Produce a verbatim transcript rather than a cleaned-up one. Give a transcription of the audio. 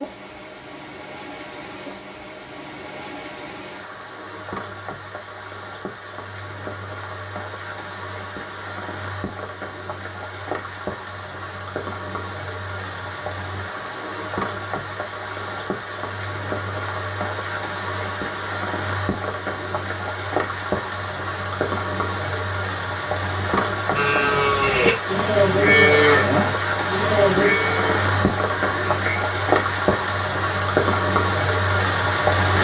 (no speech)